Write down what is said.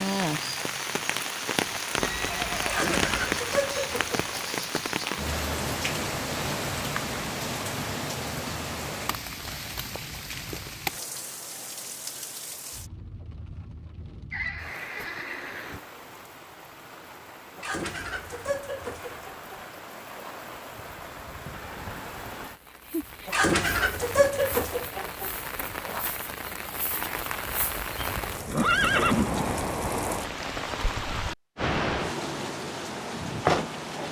(no speech)